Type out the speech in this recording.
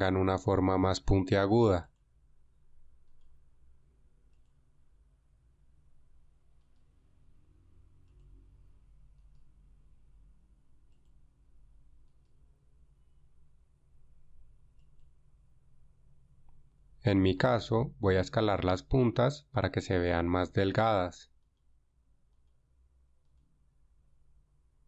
tengan una forma más puntiaguda. En mi caso, voy a escalar las puntas para que se vean más delgadas.